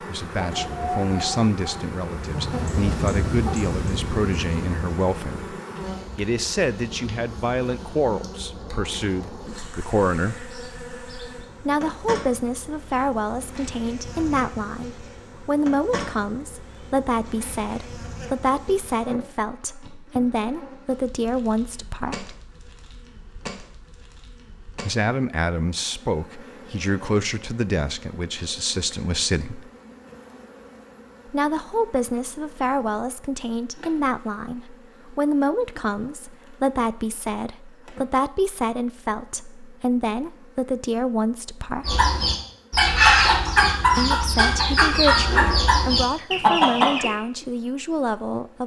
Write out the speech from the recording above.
was a bachelor with only some distant relatives, and he thought a good deal of his protégée and her welfare. "It is said that you had violent quarrels," pursued the coroner. "Now the whole business of a farewell is contained in that line. When the moment comes, let that be said and felt, and then let the dear ones depart." As Adam Adams spoke, he drew closer to the desk at which his assistant was sitting. "Now the whole business of a farewell is contained in that line. When the moment comes, let that be said and felt, and then let the dear ones depart." And it sent even Gertrude, and brought her for a moment down to the usual level of